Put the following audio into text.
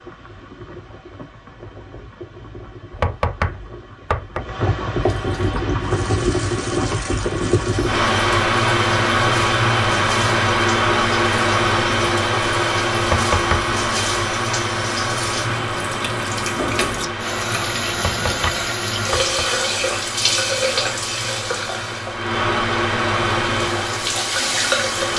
(no speech)